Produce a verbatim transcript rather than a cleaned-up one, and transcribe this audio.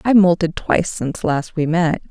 I've molted twice since last we met.